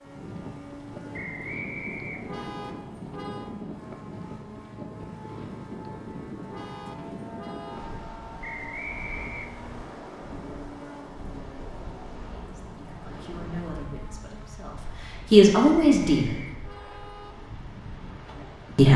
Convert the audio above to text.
He is always deep.